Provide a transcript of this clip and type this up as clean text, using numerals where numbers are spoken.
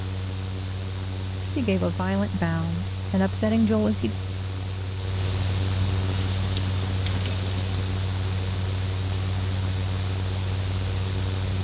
He gave a violent bound, and upsetting Joel as he